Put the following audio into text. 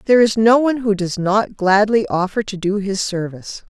There is no one who does not gladly offer to do his service.